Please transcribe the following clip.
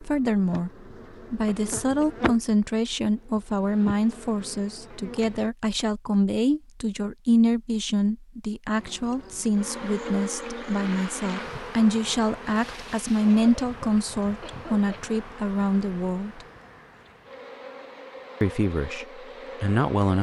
Furthermore, by the subtle concentration of our mind forces together, I shall convey to your inner vision the actual scenes witnessed by myself, and you shall act as my mental consort on a trip around the world. Very feverish, and not well enough.